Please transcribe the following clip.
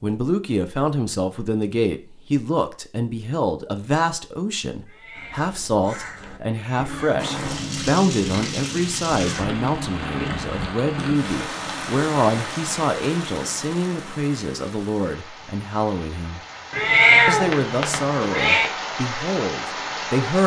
When Bulukiya found himself within the gate, he looked and beheld a vast ocean, half salt and half fresh, bounded on every side by mountain ranges of red ruby, whereon he saw angels singing the praises of the Lord and hallowing him. As they were thus sorrowing, behold, they heard